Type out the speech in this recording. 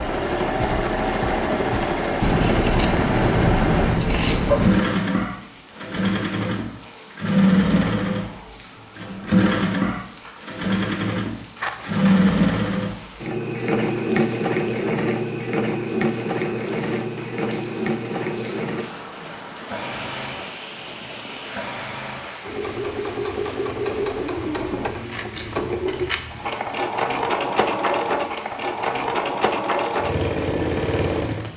(no speech)